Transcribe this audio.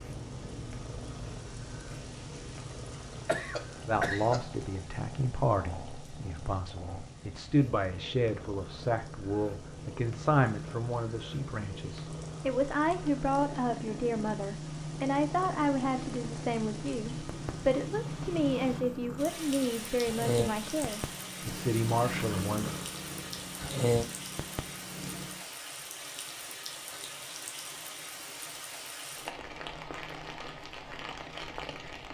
About lost to the attacking party, if possible. It stood by a shed full of sacked wool, a consignment from one of the sheep ranches. It was I who brought up your dear mother, and I thought I would have to do the same with you. But it looks to me as if you wouldn't need very much of my care. The city marshal and one.